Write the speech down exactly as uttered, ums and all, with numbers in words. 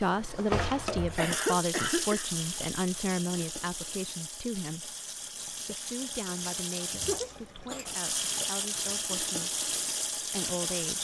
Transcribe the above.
Goss, a little testy about his father's misfortunes and unceremonious applications to him, was soothed down by the neighbor, who pointed out his eldest ill fortune and old age.